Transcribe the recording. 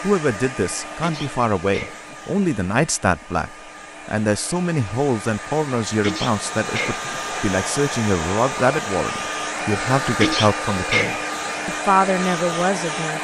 Whoever did this can't be far away. Only the night's that black. And there's so many holes and corners hereabouts that it would be like searching a rabbit warren. You'd have to get help from the cave. My father never was a good